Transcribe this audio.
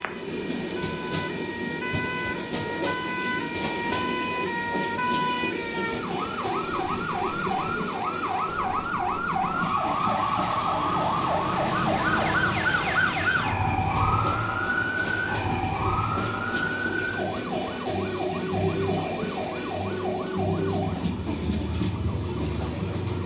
(no speech)